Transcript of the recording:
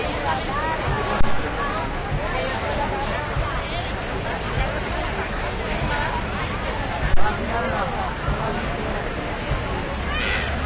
(no speech)